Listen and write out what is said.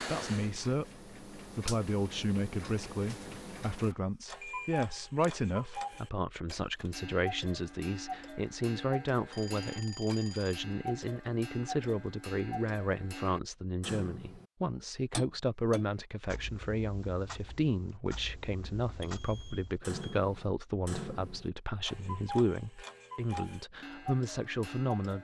That's me, sir, replied the old shoemaker briskly, after a glance. Yes, right enough. Apart from such considerations as these, it seems very doubtful whether inborn inversion is in any considerable degree rarer in France than in Germany. Once he coaxed up a romantic affection for a young girl of 15, which came to nothing, probably because the girl felt the want of absolute passion in his wooing. England, whom the sexual phenomena